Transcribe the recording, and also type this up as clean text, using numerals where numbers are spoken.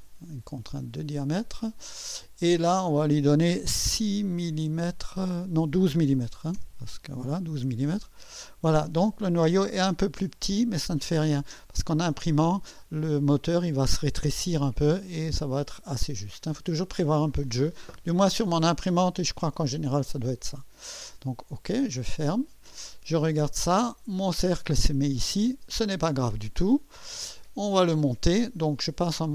une contrainte de diamètre, et là on va lui donner 6 mm, non 12 mm, hein, parce que voilà, 12 mm. Voilà, donc le noyau est un peu plus petit, mais ça ne fait rien, parce qu'en imprimant, le moteur il va se rétrécir un peu, et ça va être assez juste. Il faut toujours prévoir un peu de jeu, du moins sur mon imprimante, et je crois qu'en général ça doit être ça. Donc ok, je ferme, je regarde ça, mon cercle se met ici, ce n'est pas grave du tout. On va le monter, donc je passe en